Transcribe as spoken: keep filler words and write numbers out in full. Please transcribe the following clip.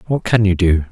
What can you do?